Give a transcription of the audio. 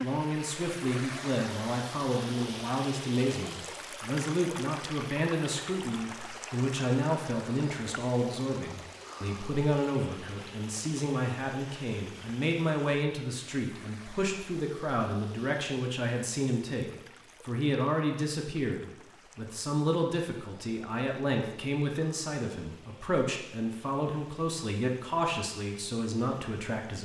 Long and swiftly he fled, while I followed him in the wildest amazement, resolute not to abandon a scrutiny in which I now felt an interest all-absorbing. Putting on an overcoat and seizing my hat and cane, I made my way into the street and pushed through the crowd in the direction which I had seen him take, for he had already disappeared. With some little difficulty, I at length came within sight of him, approached, and followed him closely, yet cautiously, so as not to attract his